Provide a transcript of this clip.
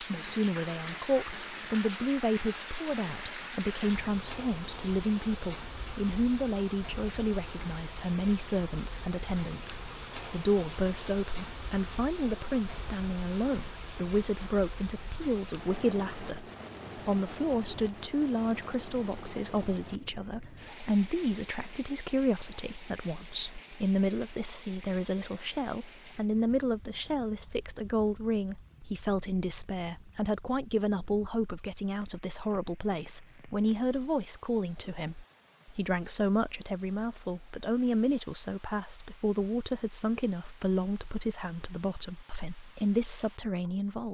No sooner were they uncorked than the blue vapours poured out and became transformed to living people, in whom the lady joyfully recognised her many servants and attendants. The door burst open, and finding the prince standing alone, the wizard broke into peals of wicked laughter. On the floor stood 2 large crystal boxes opposite each other, and these attracted his curiosity at once. In the middle of this sea there is a little shell, and in the middle of the shell is fixed a gold ring. He felt in despair, and had quite given up all hope of getting out of this horrible place, when he heard a voice calling to him. He drank so much at every mouthful that only a minute or so passed before the water had sunk enough for Long to put his hand to the bottom of it, in this subterranean vault.